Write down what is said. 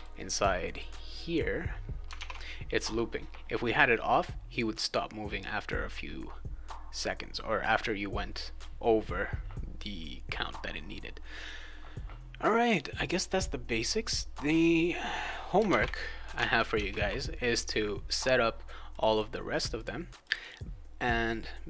inside here, it's looping. If we had it off, he would stop moving after a few seconds, or after you went over the count that it needed. Alright, I guess that's the basics. The homework I have for you guys is to set up all of the rest of them, and